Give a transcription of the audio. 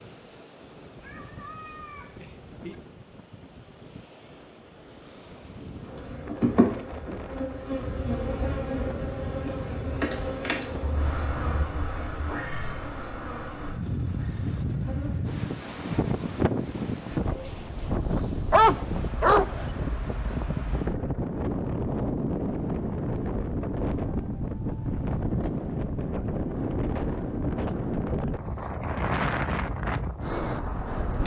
(no speech)